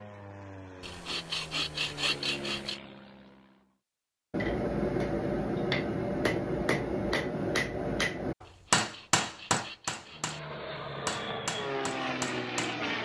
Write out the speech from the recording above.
(no speech)